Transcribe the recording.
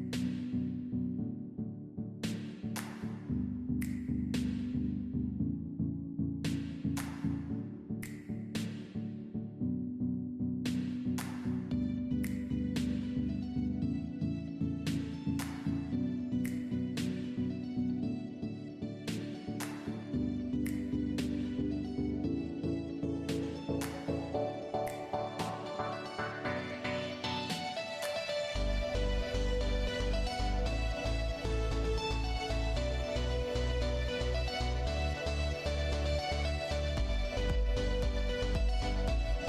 (no speech)